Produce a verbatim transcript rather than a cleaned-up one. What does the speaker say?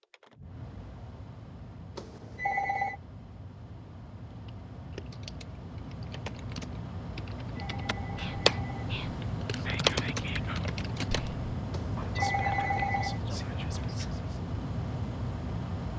(no speech)